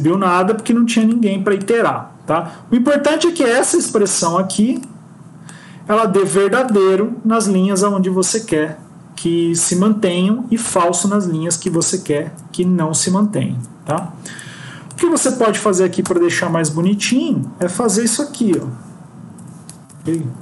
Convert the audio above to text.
deu nada porque não tinha ninguém para iterar, tá? O importante é que essa expressão aqui ela dê verdadeiro nas linhas onde você quer que se mantenham e falso nas linhas que você quer que não se mantenham, tá? O que você pode fazer aqui para deixar mais bonitinho é fazer isso aqui, ó.